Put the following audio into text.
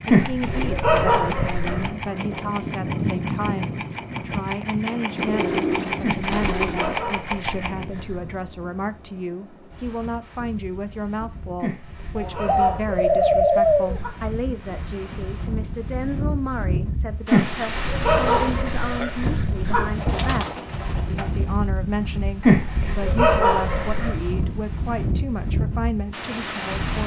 The king eats, said D'Artagnan, but he talks at the same time. Try and manage matters in such a manner that if he should happen to address a remark to you, he will not find you with your mouth full, which would be very disrespectful." "I leave that duty to Mr. Denzil Murray," said the doctor, folding his arms neatly behind his back. "You have the honour of mentioning, but you select what you eat with quite too much refinement to be called